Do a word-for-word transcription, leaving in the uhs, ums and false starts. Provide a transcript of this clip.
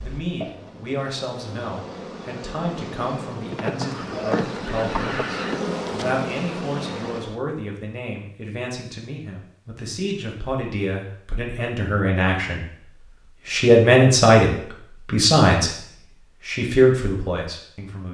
The mead, we ourselves know, had time to come from the ends of the earth to call Hermes, without any force of yours worthy of the name advancing to meet him. But the siege of Potidaea put an end to her inaction. She had men inside it. Besides, she feared for the place.